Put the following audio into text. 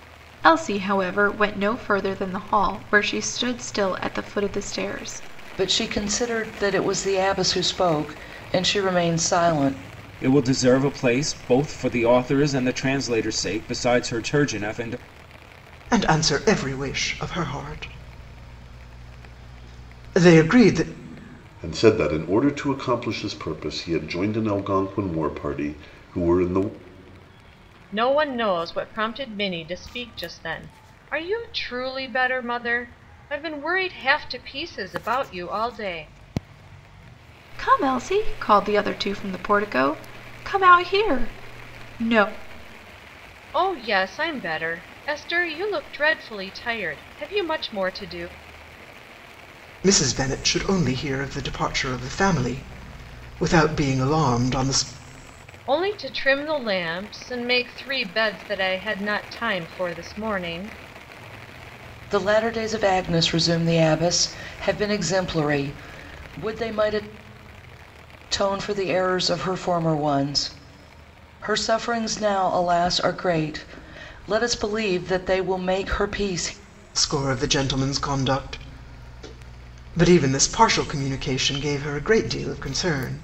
Elsie, however, went no further than the hall, where she stood still at the foot of the stairs. But she considered that it was the abbess who spoke, and she remained silent. It will deserve a place, both for the author's and the translator's sake, besides her Turgenev and answer every wish of her heart. They agreed that... and said that in order to accomplish his purpose, he had joined an Algonquin war party who were in the... No one knows what prompted Minnie to speak just then. Are you truly better, Mother? I've been worried half to pieces about you all day. Come, Elsie, called the other two from the portico. Come out here. No. Oh, yes, I'm better. Esther, you look dreadfully tired. Have you much more to do? Mrs. Bennet should only hear of the departure of the family, without being alarmed on the... Only to trim the lamps and make 3 beds that I had not time for this morning. The latter days of Agnes, resumed the abbess, have been exemplary. Would they might atone for the errors of her former ones. Her sufferings now, alas, are great. Let us believe that they will make her peace. Score of the gentleman's conduct. But even this partial communication gave her a great deal of concern.